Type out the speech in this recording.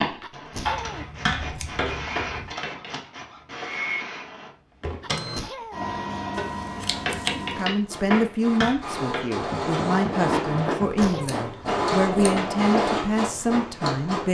Come and spend a few months with you, with my husband, for England, where we intend to pass some time